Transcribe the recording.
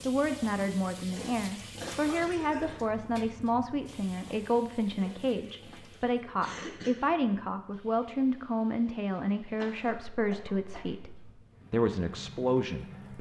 The words mattered more than the air, for here we had before us not a small sweet singer, a goldfinch in a cage, but a cock, a fighting cock with well-trimmed comb and tail and a pair of sharp spurs to its feet. There was an explosion.